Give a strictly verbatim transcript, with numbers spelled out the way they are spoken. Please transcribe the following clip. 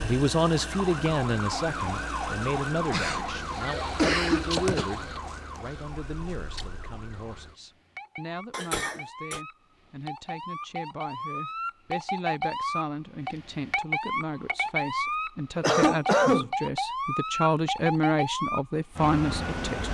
He was on his feet again in a second and made another dash, now utterly bewildered, right under the nearest of the coming horses. Now that Margaret was there and had taken a chair by her, Bessie lay back silent and content to look at Margaret's face and touch her articles of dress with the childish admiration of their fineness of texture.